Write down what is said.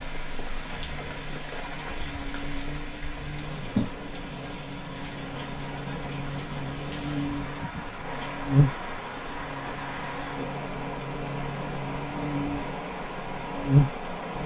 (no speech)